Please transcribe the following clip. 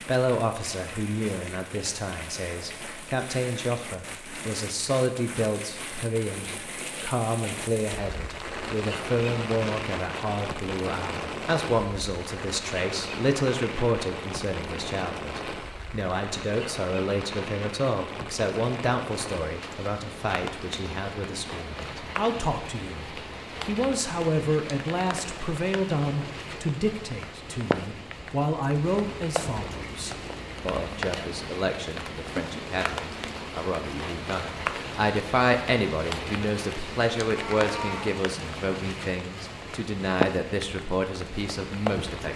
fellow officer who knew him at this time says, Captain Joffre was a solidly built Korean, calm and clear-headed, with a firm walk and a hard blue eye. As one result of this trait, little is reported concerning his childhood. No anecdotes are related of him at all, except one doubtful story about a fight which he had with a schoolmate. I'll talk to you. He was, however, at last prevailed on to dictate to me, while I wrote as follows. Following Joffre's election to the French Academy, a rather unique honor, I defy anybody who knows the pleasure which words can give us in evoking things to deny that this report is a piece of most effective